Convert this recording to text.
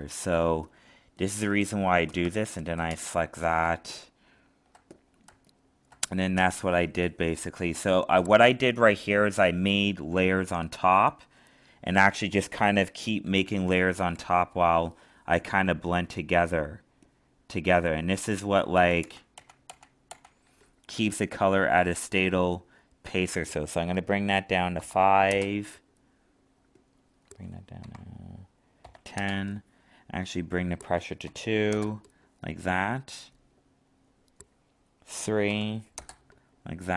So this is the reason why I do this, and then I select that. And then that's what I did basically. So what I did right here is I made layers on top, and actually just kind of keep making layers on top while I kind of blend together. And this is what like keeps the color at a stable pace or so. So I'm going to bring that down to 5. Bring that down to 10. Actually bring the pressure to 2, like that. 3, like that.